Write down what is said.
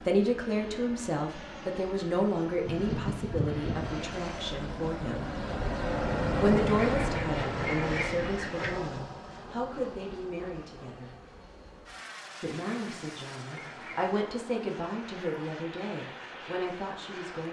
Then he declared to himself that there was no longer any possibility of retraction for him. When the door was tied up and when the servants were gone, how could they be married together? But now, said John, I went to say goodbye to her the other day, when I thought she was going